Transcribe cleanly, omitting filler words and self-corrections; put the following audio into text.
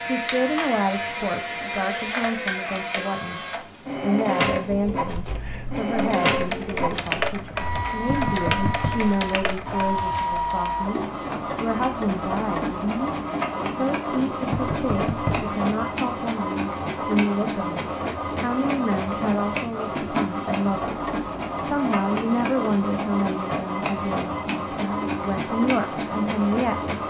He stood in the latticed porch, dark and handsome against the whiteness, when Madge, advancing, took her head into the great hall kitchen. "Nay, dear," she murmured with irresistible softness, "your husband died, didn't he? So sweet is his face, you cannot help wondering, when you look at him, how many men had also looked upon it and loved it. Somehow you never wondered how many of them had been like him. Now he went to New York, and Henriette,